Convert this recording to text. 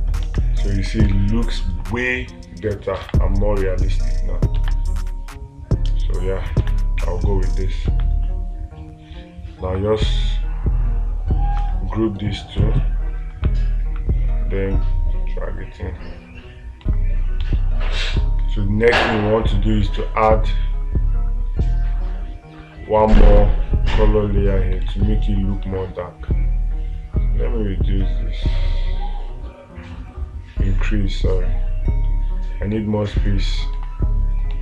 So you see, it looks way better and more realistic now. So yeah, I'll go with this. Now just group these two, then drag it in. So the next thing we want to do is to add one more color layer here to make it look more dark. Let me reduce this. Increase, sorry. I need more space